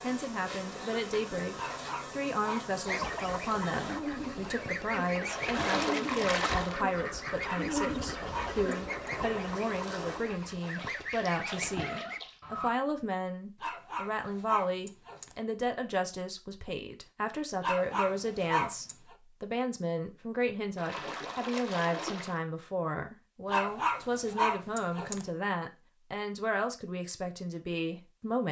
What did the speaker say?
Hence it happened that at daybreak 3 armed vessels fell upon them. They took the prize, and captured and killed all the pirates but 26, who, cutting the moorings of the brigantine, fled out to sea. A file of men, a rattling volley, and the debt of justice was paid. After supper there was a dance, the bandsman from Great Hintock having arrived some time before. Well, 'twas his native home, come to that, and where else could we expect him to be? Moment.